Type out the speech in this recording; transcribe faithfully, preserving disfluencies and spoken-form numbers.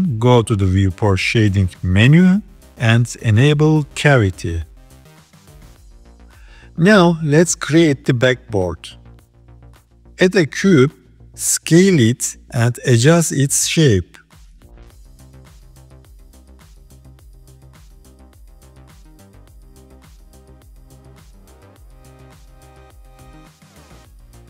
go to the viewport shading menu and enable cavity. Now let's create the backboard. Add a cube, scale it and adjust its shape.